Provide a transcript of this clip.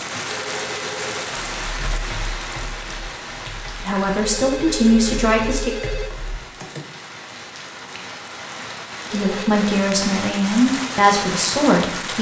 However, still continues to drive his cape. Look, my dearest Marianne, as for the sword,